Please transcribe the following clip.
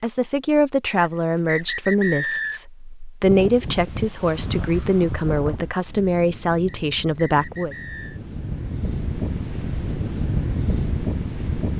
As the figure of the traveler emerged from the mists, the native checked his horse to greet the newcomer with the customary salutation of the backwoods.